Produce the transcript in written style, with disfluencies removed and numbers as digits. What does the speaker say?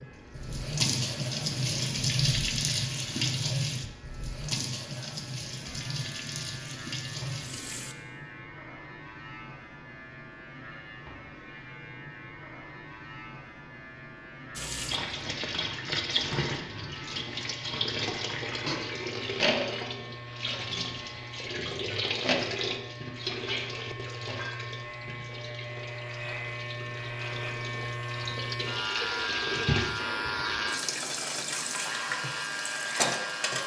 (no speech)